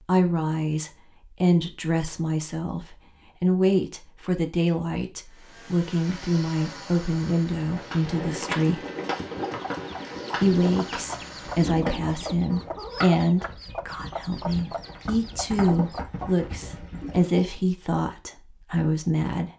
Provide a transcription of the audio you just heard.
I rise and dress myself and wait for the daylight, looking through my open window into the street. He wakes as I pass him, and, God help me, he too looks as if he thought I was mad.